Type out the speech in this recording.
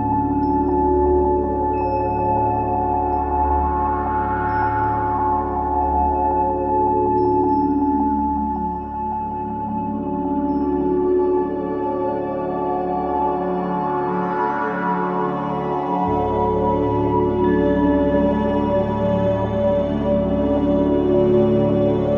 (no speech)